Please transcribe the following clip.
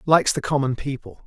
likes the common people.